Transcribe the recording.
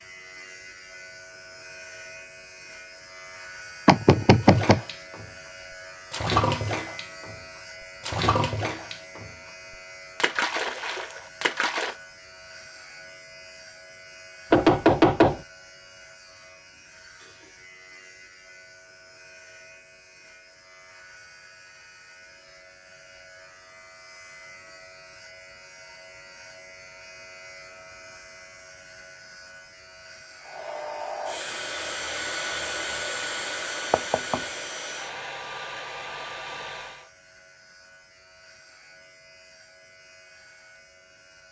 (no speech)